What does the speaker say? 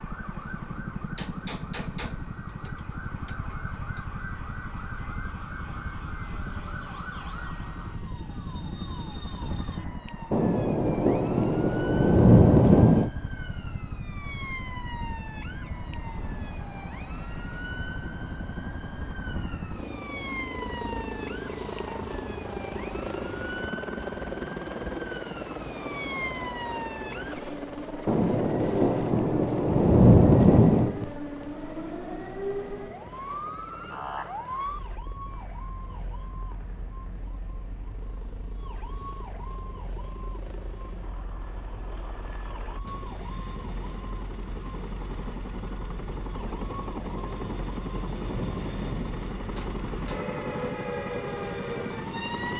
(no speech)